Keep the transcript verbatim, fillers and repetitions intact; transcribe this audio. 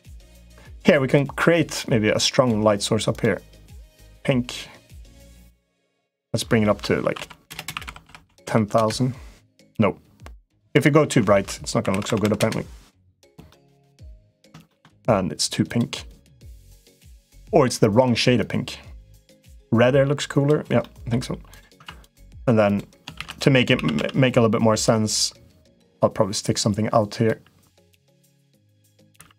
Here we can create maybe a strong light source up here. Pink. Let's bring it up to like ten thousand. No. If you go too bright, it's not going to look so good apparently. And it's too pink. Or it's the wrong shade of pink. Red air looks cooler. Yeah, I think so. And then to make it make a little bit more sense, I'll probably stick something out here.